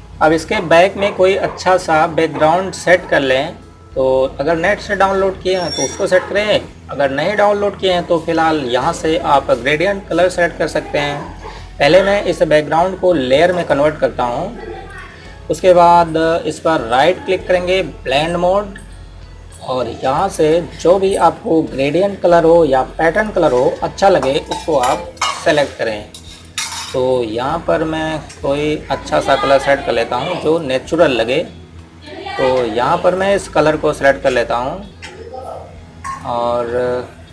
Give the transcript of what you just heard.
अब इसके बैक में कोई अच्छा सा बैकग्राउंड सेट कर लें। तो अगर नेट से डाउनलोड किए हैं तो उसको सेट करें, अगर नहीं डाउनलोड किए हैं तो फ़िलहाल यहाँ से आप ग्रेडियंट कलर सेलेक्ट कर सकते हैं। पहले मैं इस बैकग्राउंड को लेयर में कन्वर्ट करता हूँ। उसके बाद इस पर राइट क्लिक करेंगे, ब्लेंड मोड, और यहाँ से जो भी आपको ग्रेडियंट कलर हो या पैटर्न कलर हो अच्छा लगे उसको आप सेलेक्ट करें। तो यहाँ पर मैं कोई अच्छा सा कलर सेलेक्ट कर लेता हूँ जो नेचुरल लगे। तो यहाँ पर मैं इस कलर को सेलेक्ट कर लेता हूँ और